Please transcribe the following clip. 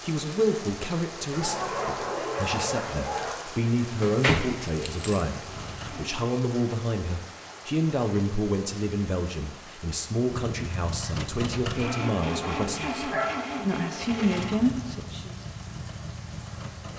He was a willful, characteristic, as she sat there, beneath her own portrait as a bride, which hung on the wall behind her. Jeanne Dalrymple went to live in Belgium, in a small country house some 20 or 30 miles from Brussels. Not à suivre, bien, said she.